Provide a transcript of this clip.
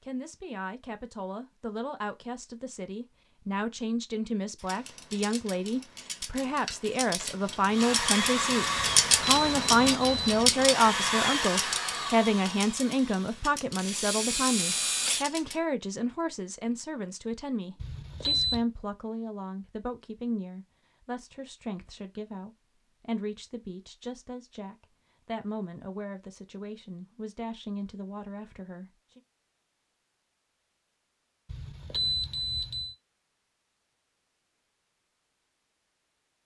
Can this be I, Capitola, the little outcast of the city, now changed into Miss Black, the young lady, perhaps the heiress of a fine old country seat, calling a fine old military officer uncle, having a handsome income of pocket money settled upon me, having carriages and horses and servants to attend me? She swam pluckily along, the boat keeping near, lest her strength should give out, and reached the beach just as Jack, that moment aware of the situation, was dashing into the water after her.